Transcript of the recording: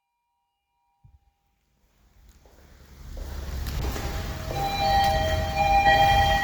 (no speech)